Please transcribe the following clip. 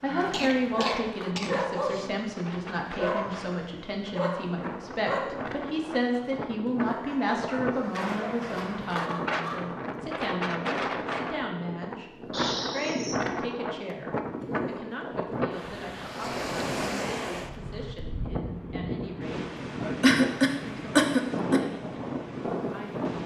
I have Harry well taken in this if Sir Samson does not pay him so much attention as he might expect, but he says that he will not be master of a moment of his own time. Sit down, Madge. Sit down, Madge. Pray, take a chair. I cannot but feel that I shall occupy this position in, at any rate,